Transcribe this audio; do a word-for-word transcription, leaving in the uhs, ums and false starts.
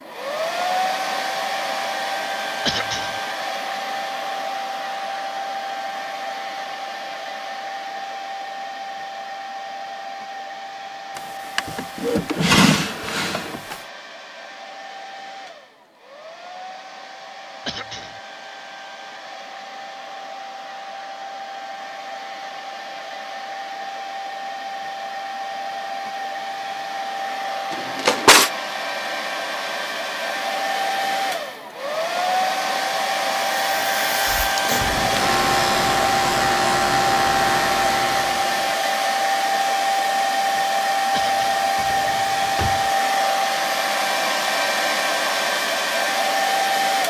(no speech)